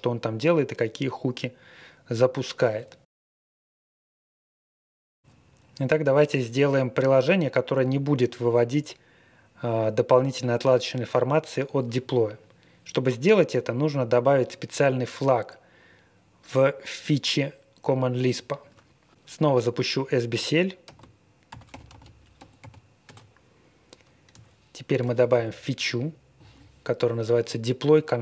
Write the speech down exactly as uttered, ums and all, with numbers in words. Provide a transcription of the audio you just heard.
что он там делает и какие хуки запускает. Итак, давайте сделаем приложение, которое не будет выводить э, дополнительной отладочной информации от деплоя. Чтобы сделать это, нужно добавить специальный флаг в фиче Common Lisp. Снова запущу эс би си эл. Теперь мы добавим фичу, которая называется deploy